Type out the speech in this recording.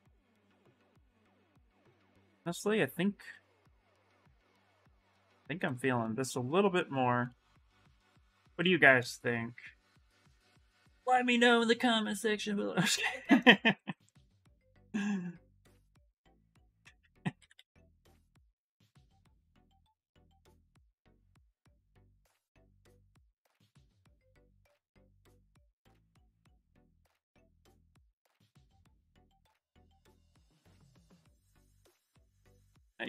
Honestly, I think I'm feeling this a little bit more. What do you guys think? Let me know in the comment section below.